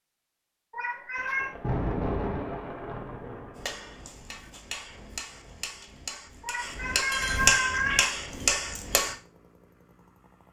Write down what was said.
(no speech)